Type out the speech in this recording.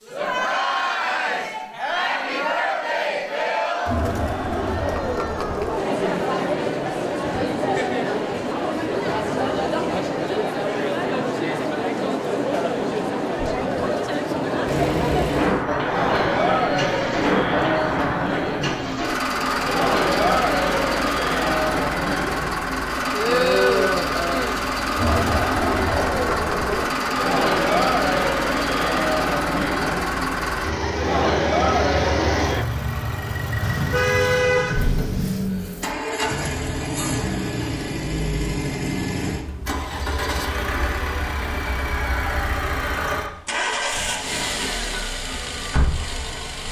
(no speech)